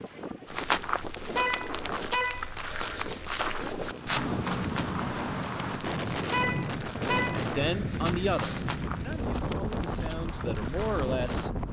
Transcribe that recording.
Then on the other. Not use only sounds that are more or less